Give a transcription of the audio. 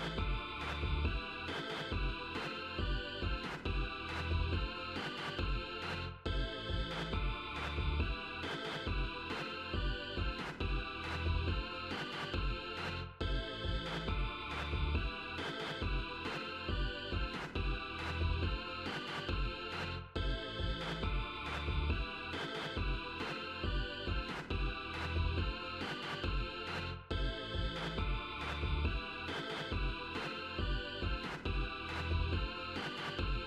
(no speech)